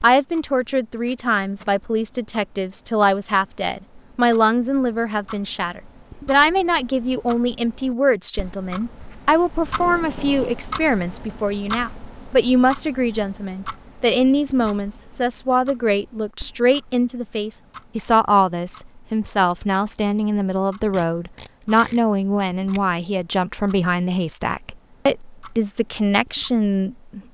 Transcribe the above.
I have been tortured 3 times by police detectives till I was half dead. My lungs and liver have been shattered. That I may not give you only empty words, gentlemen, I will perform a few experiments before you now. But you must agree, gentlemen, that in these moments Sesoi the Great looked straight into the face. He saw all this, himself now standing in the middle of the road, not knowing when and why he had jumped from behind the haystack. What is the connection